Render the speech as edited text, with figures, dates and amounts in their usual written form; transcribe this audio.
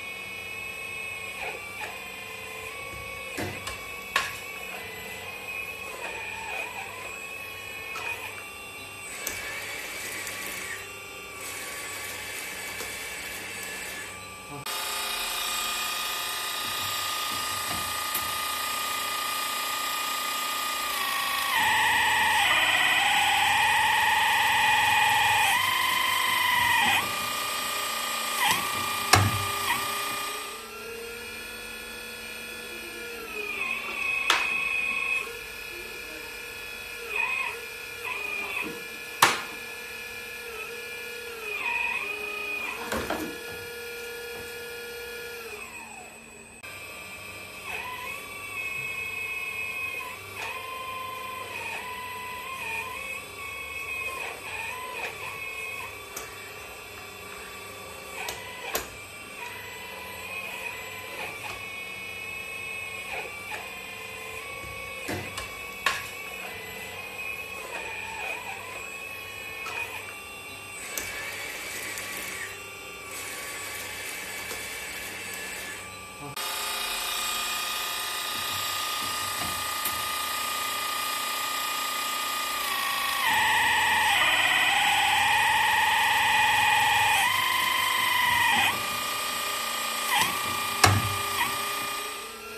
(no speech)